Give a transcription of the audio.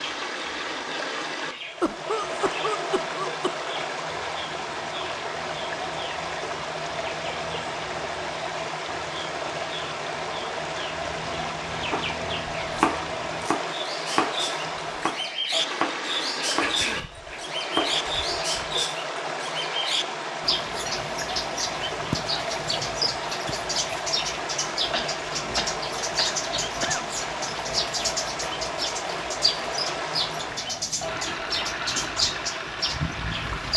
(no speech)